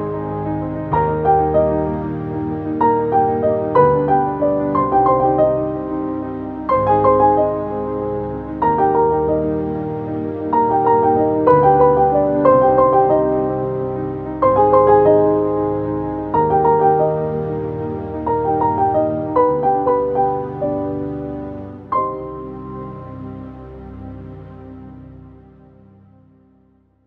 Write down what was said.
(no speech)